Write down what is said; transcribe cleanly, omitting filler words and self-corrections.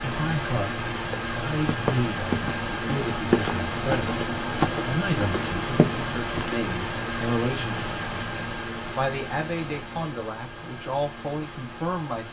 Nice one. I feel that these searches are incredible. I'm not even mention who did the searches name and relation to each other. By the Abbé de Condillac, which all fully confirm my